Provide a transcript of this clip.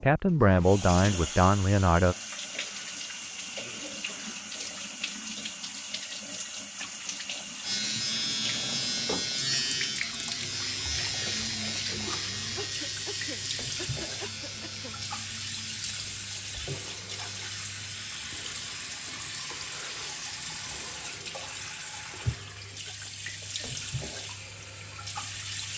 Captain Bramble dined with Don Leonardo.